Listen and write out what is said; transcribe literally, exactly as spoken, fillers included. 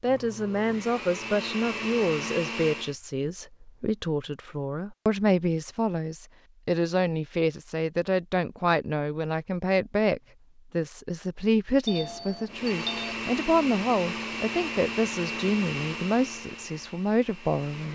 "That is a man's office, but not yours, as Beatrice says," retorted Flora. "Or it may be as follows. It is only fair to say that I don't quite know when I can pay it back. This is the plea piteous with the truth, and upon the whole, I think that this is generally the most successful mode of borrowing."